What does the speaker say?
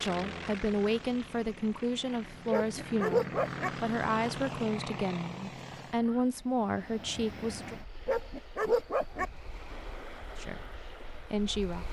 Rachel had been awakened for the conclusion of Flora's funeral, but her eyes were closed again now, and once more her cheek was and she rocked.